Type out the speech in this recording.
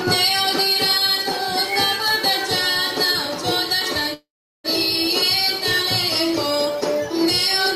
(no speech)